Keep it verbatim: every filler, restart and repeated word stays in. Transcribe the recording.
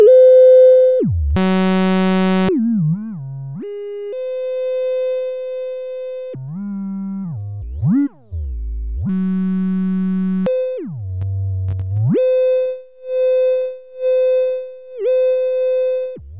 (no speech)